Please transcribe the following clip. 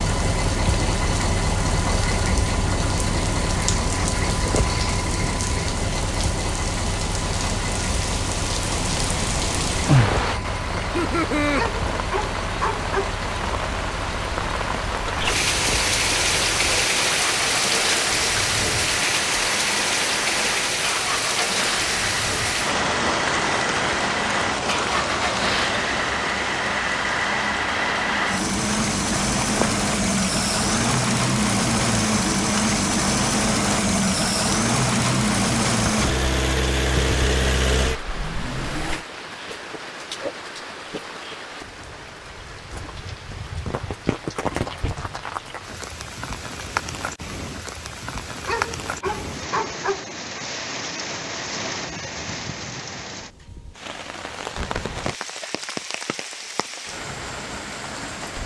(no speech)